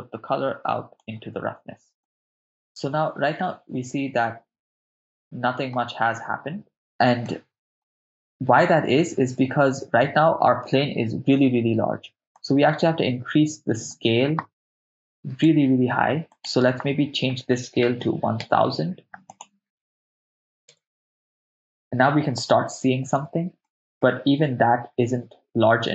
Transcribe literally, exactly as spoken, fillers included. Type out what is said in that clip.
the color out into the roughness. So now, right now, we see that nothing much has happened. And why that is, is because right now our plane is really, really large. So we actually have to increase the scale really, really high. So let's maybe change this scale to one thousand. And now we can start seeing something, but even that isn't large enough.